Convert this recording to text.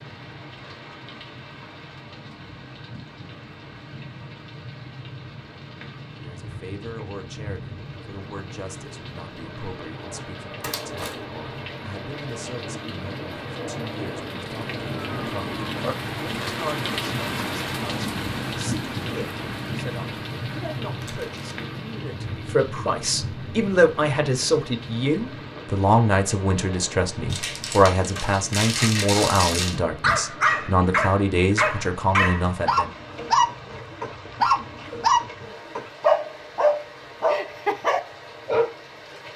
As a favor or a charity, for the word justice would not be appropriate when speaking of this town. I have been in the service of the Netherlands for 2 years when we found said I, could I not purchase immunity for a price, even though I had assaulted you? The long nights of winter distressed me, for I had to pass 19 mortal hours in darkness, and on the cloudy days, which are common enough at then.